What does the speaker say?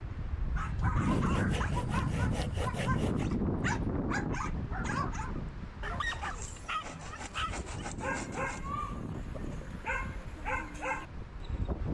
(no speech)